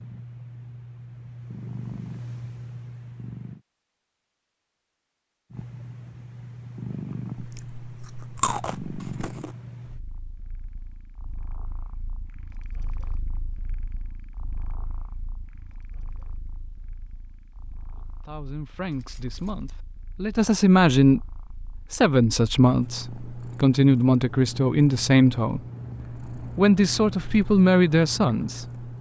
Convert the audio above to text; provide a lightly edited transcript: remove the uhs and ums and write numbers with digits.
1,000 francs this month? Let us imagine 7 such months, continued Monte Cristo in the same tone, when this sort of people marry their sons.